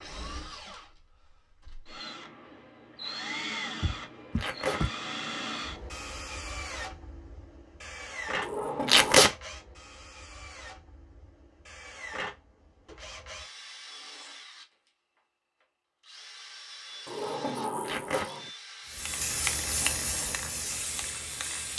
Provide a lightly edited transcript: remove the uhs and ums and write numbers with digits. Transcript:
(no speech)